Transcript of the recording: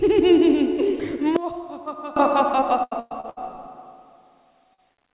(no speech)